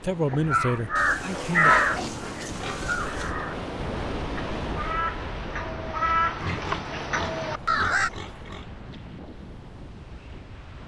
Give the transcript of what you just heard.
Several minutes later, I can't.